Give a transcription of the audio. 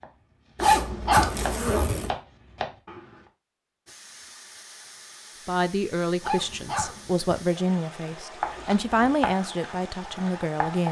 by the early Christians was what Virginia faced, and she finally answered it by touching the girl again.